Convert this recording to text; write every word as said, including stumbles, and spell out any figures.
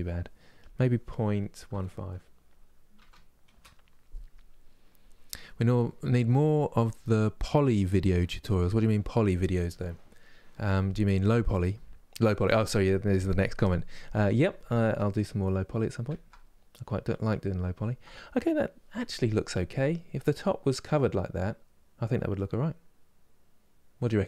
bad. Maybe zero point one five. We need more of the poly video tutorials. What do you mean poly videos though? Um, do you mean low poly? Low poly. Oh, sorry, there's the next comment. Uh, yep, uh, I'll do some more low poly at some point. I quite don't like doing low poly. Okay, that actually looks okay. If the top was covered like that, I think that would look alright. What do you reckon?